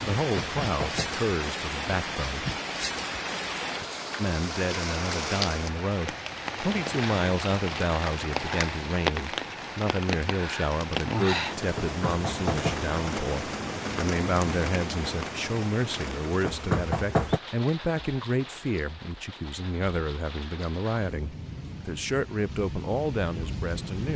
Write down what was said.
The whole crowd stirs to the backbone. Men dead and another dying on the road. 22 miles out of Dalhousie it began to rain. Not a mere hill shower, but a good, tepid, monsoonish downpour. And they bowed their heads and said, "Show mercy," or words to that effect, and went back in great fear, each accusing the other of having begun the rioting. His shirt ripped open all down his breast and near